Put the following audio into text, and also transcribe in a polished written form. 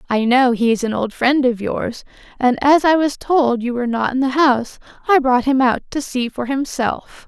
I know he is an old friend of yours, and as I was told you were not in the house, I brought him out to see for himself."